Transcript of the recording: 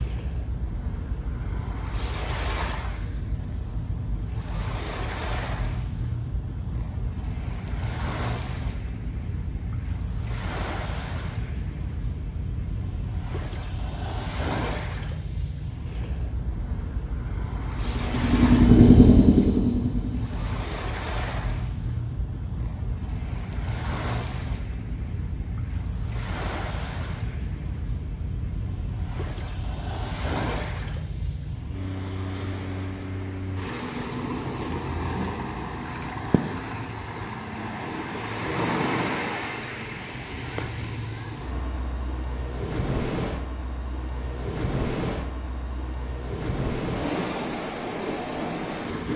(no speech)